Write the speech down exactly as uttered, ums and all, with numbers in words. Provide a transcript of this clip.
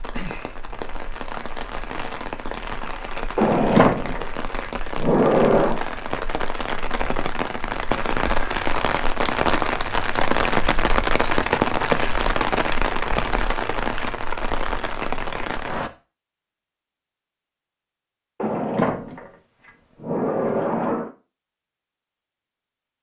(no speech)